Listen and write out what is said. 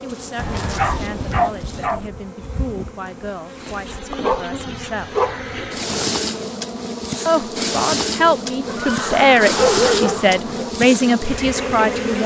He would certainly understand the knowledge that he had been befooled by a girl twice as clever as himself. "Oh, God, help me to bear it," she said, raising a piteous cry to the